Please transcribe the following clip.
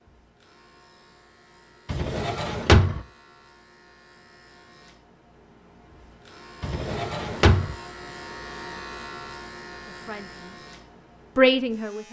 Friendly, braiding her with